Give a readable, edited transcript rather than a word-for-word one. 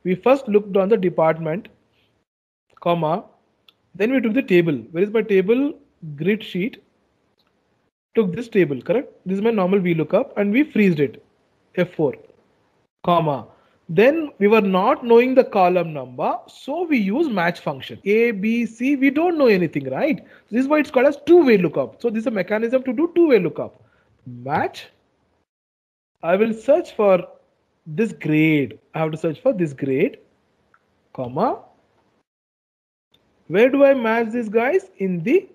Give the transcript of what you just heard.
We first looked on the department, comma, then we took the table. Where is my table? Grid sheet. Took this table, correct? This is my normal VLOOKUP and we freezed it, F4, comma. Then we were not knowing the column number, so we use match function. A, B, C, we don't know anything, right? This is why it's called as two-way lookup. So this is a mechanism to do two-way lookup. Match. I will search for this grade. I have to search for this grade, comma. Where do I match this, guys? In the